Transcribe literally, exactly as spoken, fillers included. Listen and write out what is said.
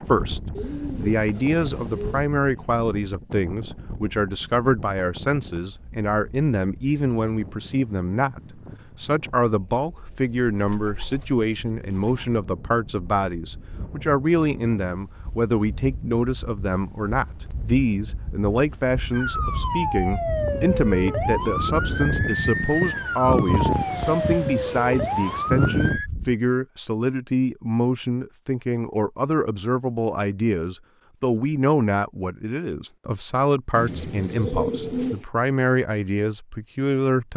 First, the ideas of the primary qualities of things, which are discovered by our senses, and are in them even when we perceive them not. Such are the bulk, figure, number, situation, and motion of the parts of bodies, which are really in them, whether we take notice of them or not. These, in the like fashions of speaking, intimate that the substance is supposed always something besides the extension, figure, solidity, motion, thinking, or other observable ideas, though we know not what it is, of solid parts and impulse, the primary ideas peculiar to